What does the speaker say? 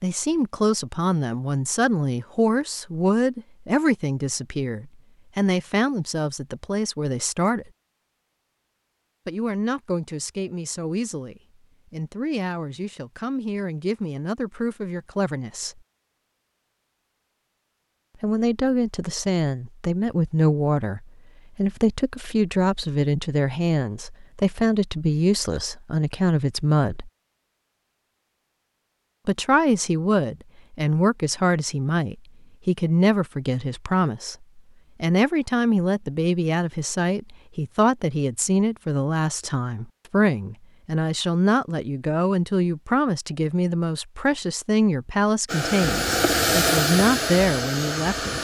They seemed close upon them when suddenly horse, wood, everything disappeared, and they found themselves at the place where they started. But you are not going to escape me so easily. In 3 hours you shall come here and give me another proof of your cleverness." And when they dug into the sand, they met with no water, and if they took a few drops of it into their hands, they found it to be useless on account of its mud. But try as he would, and work as hard as he might, he could never forget his promise. And every time he let the baby out of his sight, he thought that he had seen it for the last time. "Spring, and I shall not let you go until you promise to give me the most precious thing your palace contains, which was not there when you left it."